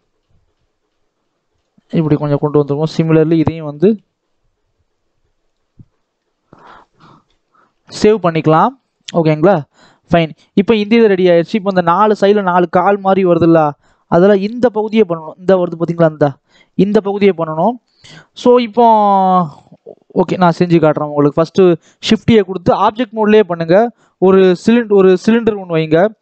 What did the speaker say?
இப்படி கொஞ்சம் கொண்டு வந்துருவோம். சிமிலர்லி இதையும் வந்து சேவ் பண்ணிக்கலாம். ஓகேங்களா, ஃபைன். இப்போ இந்த இது ரெடி ஆயிடுச்சு. இப்போ இந்த 4 சைடில் 4 கால் மாதிரி வருதுல்ல, அதெல்லாம் இந்த பகுதியை பண்ணணும். இந்த வருது பார்த்தீங்களா, இந்த பகுதியை பண்ணணும். ஸோ இப்போ ஓகே, நான் செஞ்சு காட்டுறேன் உங்களுக்கு. ஃபஸ்ட்டு ஷிஃப்டியை கொடுத்து ஆப்ஜெக்ட் மோட்லேயே பண்ணுங்கள். ஒரு சிலிண்டர் ஒன்று வைங்க.